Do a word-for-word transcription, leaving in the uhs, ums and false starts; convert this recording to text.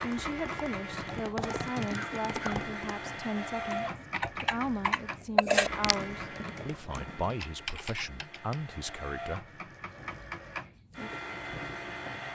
When she had finished there was a silence lasting perhaps ten seconds. To Alma it seemed like hours. Qualified by his profession and his character.